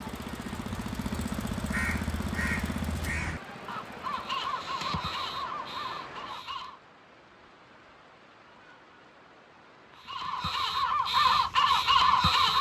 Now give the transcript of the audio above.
(no speech)